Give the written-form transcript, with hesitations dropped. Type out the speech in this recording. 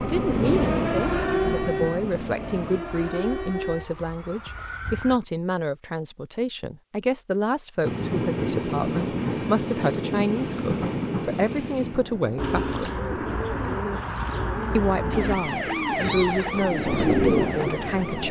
Didn't mean anything, said the boy, reflecting good breeding in choice of language, if not in manner of transportation. I guess the last folks who had this apartment must have had a Chinese cook, for everything is put away backward. He wiped his eyes and blew his nose on his big bordered handkerchief.